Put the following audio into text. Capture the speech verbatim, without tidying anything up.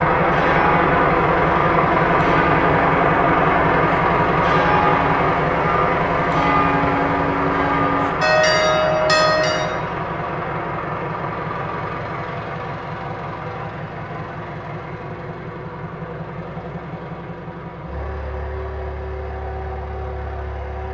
(no speech)